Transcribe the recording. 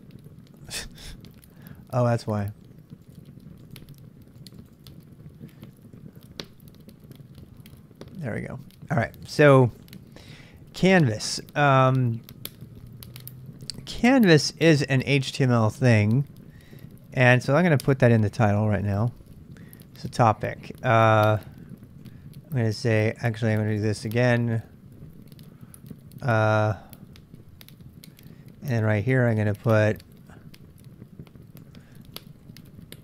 Oh, that's why. There we go. All right. So Canvas. Canvas is an HTML thing. And so I'm going to put that in the title right now. It's a topic. I'm going to say, actually, I'm going to do this again. And right here, I'm going to put